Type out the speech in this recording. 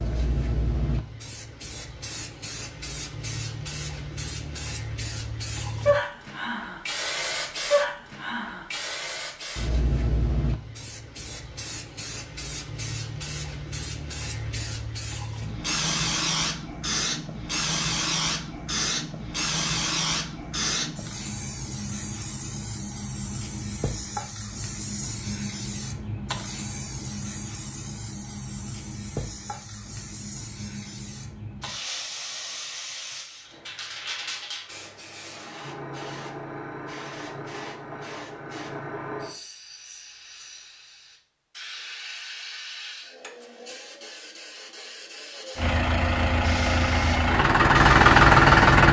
(no speech)